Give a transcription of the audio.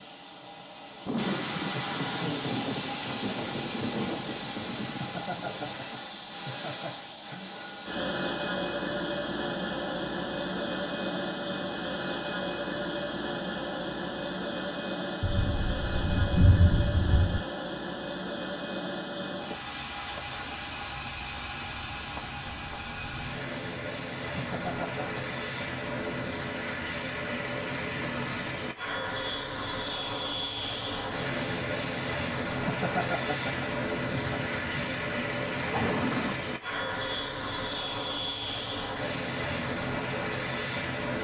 (no speech)